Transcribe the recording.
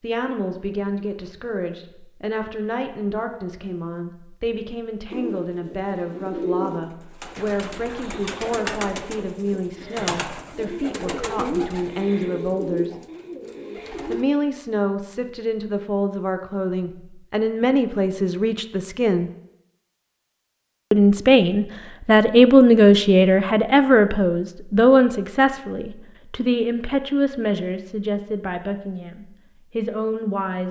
The animals began to get discouraged, and after night and darkness came on, they became entangled in a bed of rough lava, where, breaking through 4 or 5 feet of mealy snow, their feet were caught between angular boulders. The mealy snow sifted into the folds of our clothing, and in many places reached the skin. In Spain, that able negotiator had ever opposed, though unsuccessfully, to the impetuous measures suggested by Buckingham, his own wise